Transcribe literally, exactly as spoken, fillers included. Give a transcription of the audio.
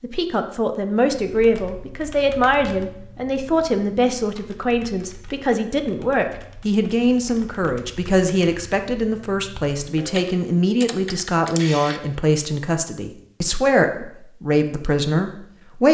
The peacock thought them most agreeable because they admired him, and they thought him the best sort of acquaintance because he didn't work. He had gained some courage because he had expected in the first place to be taken immediately to Scotland Yard and placed in custody. "I swear it," raved the prisoner.